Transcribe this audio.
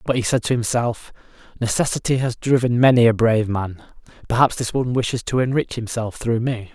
But he said to himself, "Necessity has driven many a brave man. Perhaps this one wishes to enrich himself through me."